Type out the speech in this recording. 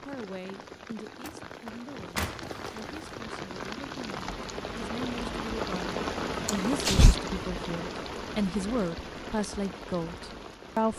her way into East Kimberley, where his personal will of his name was to be regarded, and his wish to be fulfilled, and his word passed like gold. Ralph